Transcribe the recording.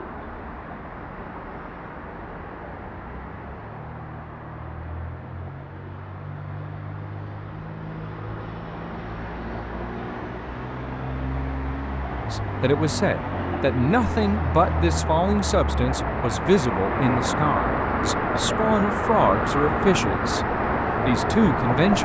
That it was said that nothing but this falling substance was visible in the sky, spawn of frogs or of fishes. These two conventions